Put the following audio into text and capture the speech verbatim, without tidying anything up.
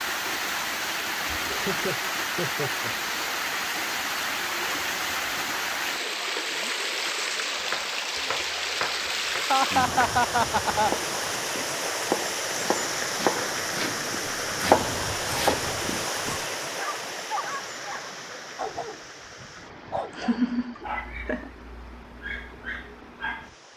(no speech)